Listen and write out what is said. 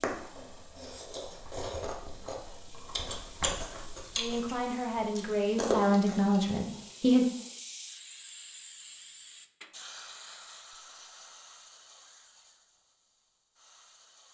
She inclined her head in grave, silent acknowledgement. He had...